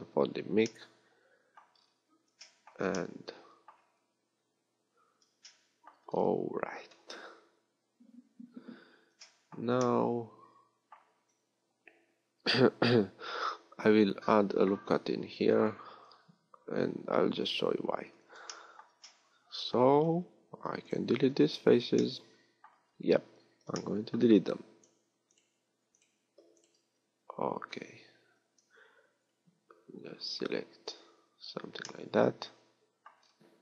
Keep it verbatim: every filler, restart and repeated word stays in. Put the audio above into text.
upon the mic and all right. Now I will add a loop cut in here and I'll just show you why. So I can delete these faces. Yep, I'm going to delete them. Okay, just select something like that.